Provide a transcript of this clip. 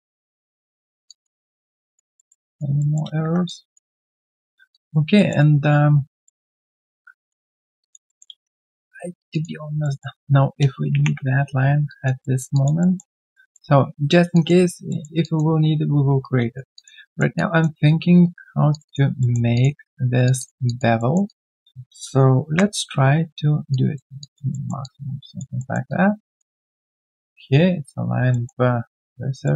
Any more errors? Okay, and to be honest, now if we need the headline at this moment, so just in case if we will need it, we will create it. Right now I'm thinking how to make this bevel, so let's try to do it. Something like that. Okay, it's aligned by